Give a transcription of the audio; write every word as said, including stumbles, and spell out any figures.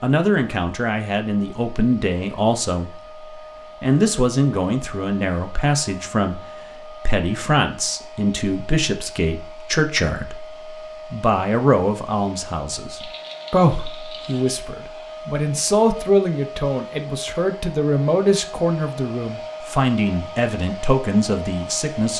Another encounter I had in the open day also, and this was in going through a narrow passage from Petty France into Bishopsgate churchyard, by a row of almshouses. "Oh," he whispered, but in so thrilling a tone it was heard to the remotest corner of the room. Finding evident tokens of the sickness